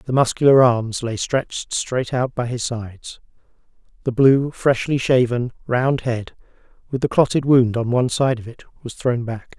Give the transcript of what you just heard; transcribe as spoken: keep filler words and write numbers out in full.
The muscular arms lay stretched straight out by his sides. The blue, freshly shaven, round head, with the clotted wound on one side of it, was thrown back.